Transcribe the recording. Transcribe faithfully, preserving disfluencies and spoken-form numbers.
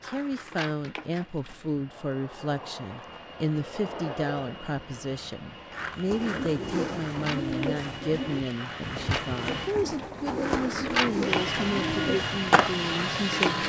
Terry found ample food for reflection in the fifty dollar proposition. Maybe they take my money and not give me any, she thought. There was a good little Miss Swing that was coming up to greet them at the doors, and said,